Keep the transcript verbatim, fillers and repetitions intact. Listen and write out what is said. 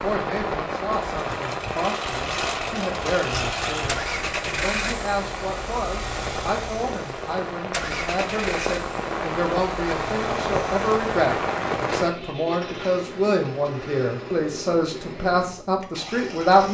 Poor Nathan saw something crossing. He had very nice things. When he asked what was, I told him I wouldn't have her miss it, and there won't be a thing she'll ever regret, except to mourn because William wasn't here. He says to pass up the street without